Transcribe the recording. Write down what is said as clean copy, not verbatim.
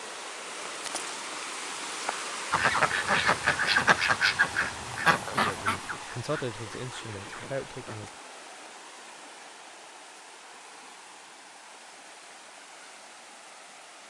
Consulted his instrument without taking it.